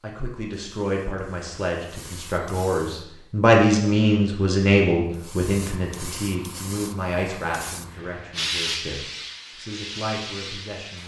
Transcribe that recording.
I quickly destroyed part of my sledge to construct oars, and by these means was enabled, with infinite fatigue, to move my ice raft in the direction of your ship. It was as if life were a possession